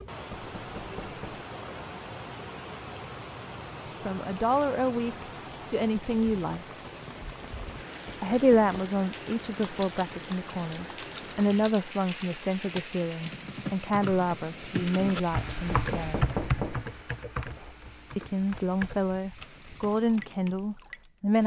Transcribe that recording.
From $1 a week to anything you like. A heavy lamp was on each of the 4 brackets in the corners, and another swung from the center of the ceiling, and candelabra threw many lights from each end. Dickens, Longfellow, Gordon, Kendall, the men